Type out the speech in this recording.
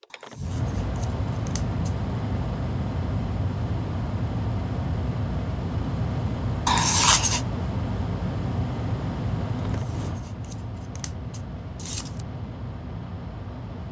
(no speech)